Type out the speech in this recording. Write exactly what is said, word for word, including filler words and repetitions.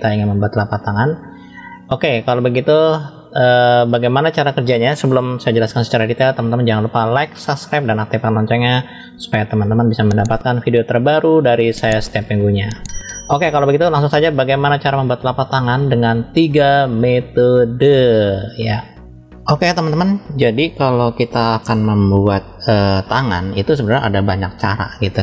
kita ingin membuat telapak tangan. Oke, kalau begitu eh, bagaimana cara kerjanya? Sebelum saya jelaskan secara detail, teman-teman jangan lupa like, subscribe, dan aktifkan loncengnya supaya teman-teman bisa mendapatkan video terbaru dari saya setiap minggunya. Oke, kalau begitu langsung saja bagaimana cara membuat telapak tangan dengan tiga metode ya. Oke teman-teman, jadi kalau kita akan membuat uh, tangan itu sebenarnya ada banyak cara gitu